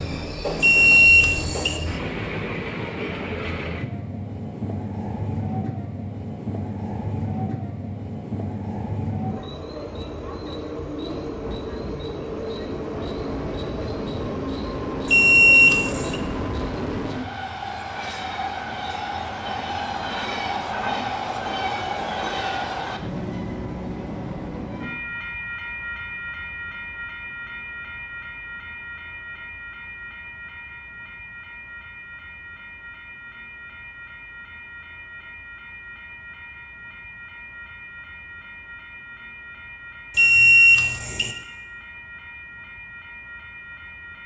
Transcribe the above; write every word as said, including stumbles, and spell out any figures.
(no speech)